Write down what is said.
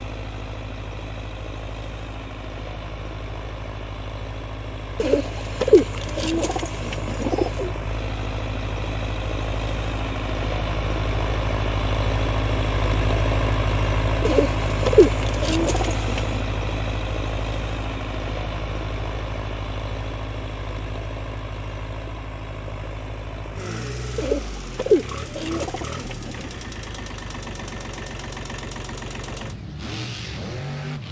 (no speech)